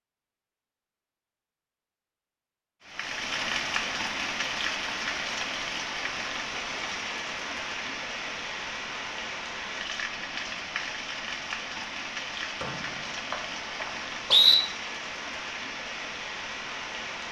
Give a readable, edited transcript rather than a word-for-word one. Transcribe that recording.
(no speech)